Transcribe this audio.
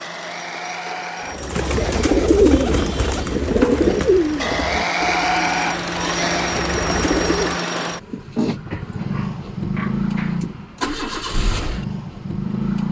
(no speech)